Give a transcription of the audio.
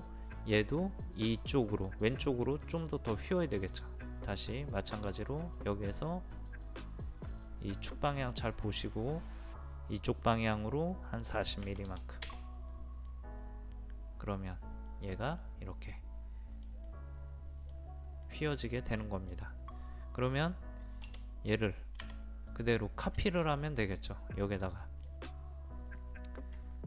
얘도 이쪽으로 왼쪽으로 좀 더 휘어야 되겠죠. 다시 마찬가지로 여기에서 이 축 방향 잘 보시고 이쪽 방향으로 한 40mm만큼, 그러면 얘가 이렇게 휘어지게 되는 겁니다. 그러면 얘를 그대로 카피를 하면 되겠죠. 여기다가